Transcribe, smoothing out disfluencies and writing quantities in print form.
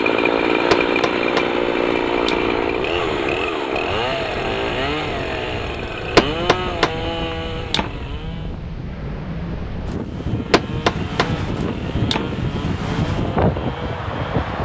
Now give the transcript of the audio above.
(no speech)